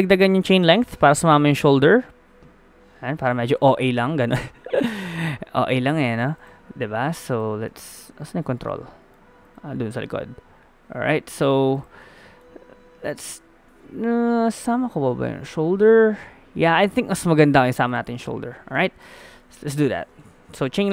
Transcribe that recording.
Dagdagan yung chain length para sumama yung shoulder. Ayan, para medyo OA lang, gano'n. OA lang eh, no? Diba? So, let's na control. Doon sa likod. Alright, so, let's, sama ko ba yung shoulder? Yeah, I think mas maganda yung sama natin yung shoulder. Alright, let's do that. So, chain